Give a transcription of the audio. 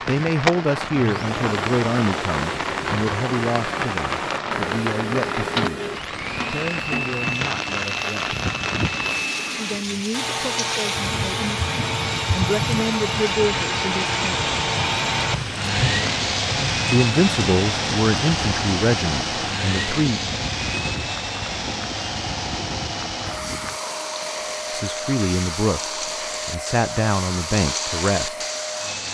They may hold us here until the great army comes, and with heavy loss to them, but we are yet defeated. Carrington will not let us rest. He then renewed the protestation of Innocent, and recommended her daughter to his care. The Invincibles were an infantry regiment, and the three freely in the brook, and sat down on the bank to rest.